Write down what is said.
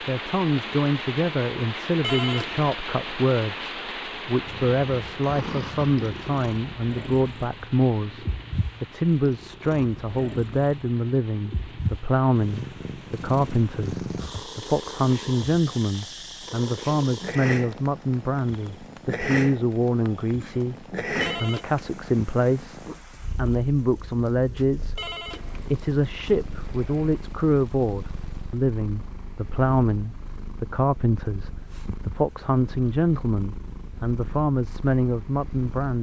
their tongues joined together in syllabing the sharp-cut words, which forever slice asunder time and the broad-backed moors, the timbers strain to hold the dead and the living, the ploughmen, the carpenters, the fox-hunting gentlemen, and the farmers smelling of mutton brandy, the pews are worn and greasy, and the cassocks in place, and the hymn-books on the ledges. It is a ship with all its crew aboard, the living, the ploughmen, the carpenters, the fox-hunting gentlemen, and the farmers smelling of mutton brandy.